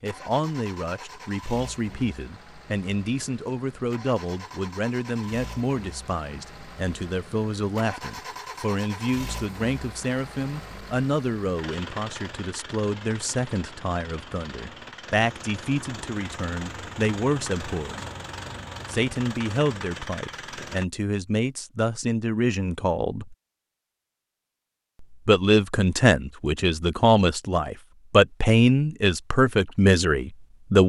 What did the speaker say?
If on they rushed, repulse repeated, an indecent overthrow doubled would render them yet more despised, and to their foes a laughter. For in view stood rank of seraphim, another row in posture to explode their second tire of thunder. Back defeated to return, they worse abhorred. Satan beheld their plight, and to his mates thus in derision called, "But live content, which is the calmest life, but pain is perfect misery. The